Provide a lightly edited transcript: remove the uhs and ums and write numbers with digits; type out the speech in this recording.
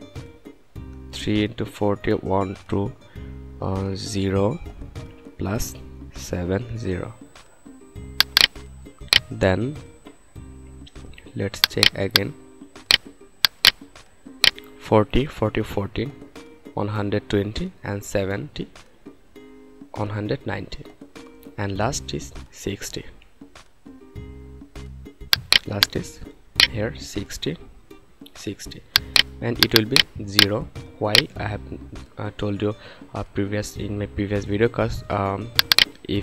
3 into 40 1 2 0 plus 7 0. Then let's check again. 40 40 14 120 and 70 190, and last is 60. Last is here 60 60, and it will be 0. Why I have told you in my previous video, because if